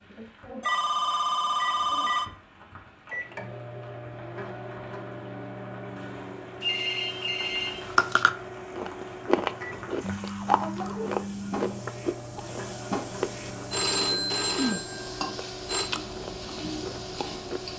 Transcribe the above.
(no speech)